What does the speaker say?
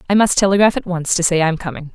I must telegraph at once to say I am coming.